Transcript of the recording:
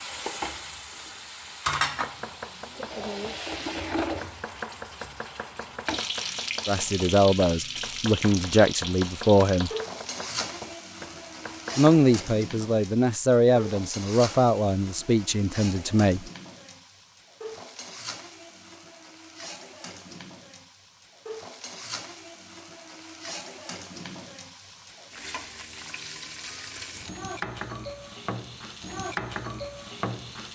Rested his elbows, looking dejectedly before him. Among these papers lay the necessary evidence and a rough outline of the speech he intended to make.